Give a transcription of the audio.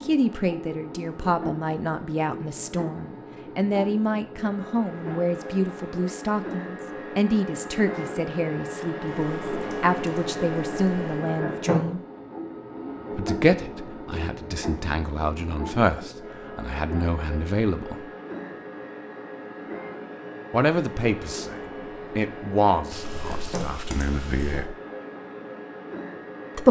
Kitty prayed that her dear papa might not be out in the storm, and that he might come home and wear his beautiful blue stockings. "And eat his turkey," said Harry's sleepy voice, after which they were soon in the land of dream. But to get it, I had to disentangle Algernon first, and I had no hand available. Whatever the papers say, it was the hottest afternoon of the year.